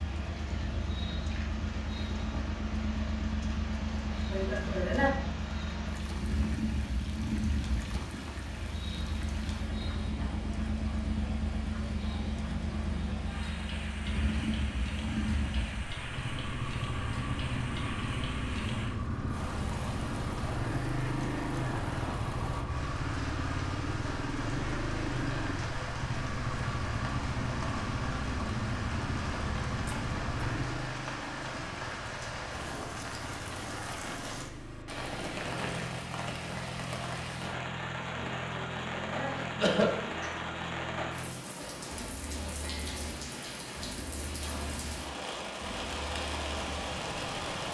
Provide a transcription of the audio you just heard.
(no speech)